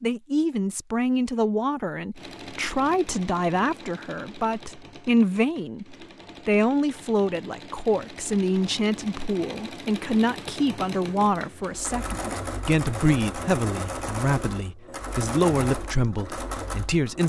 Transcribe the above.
They even sprang into the water and tried to dive after her, but in vain. They only floated like corks in the enchanted pool and could not keep underwater for a second. He began to breathe heavily and rapidly. His lower lip trembled, and tears